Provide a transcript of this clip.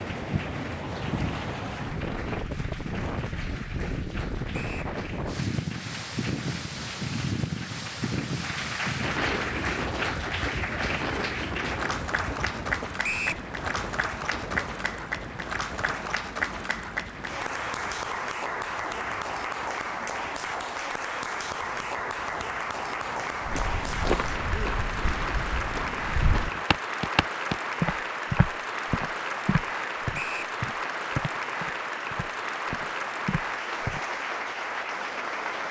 (no speech)